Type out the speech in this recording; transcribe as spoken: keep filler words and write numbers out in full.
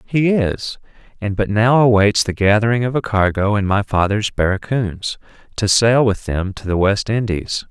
He is, and but now awaits the gathering of a cargo in my father's barracoons, to sail with them to the West Indies.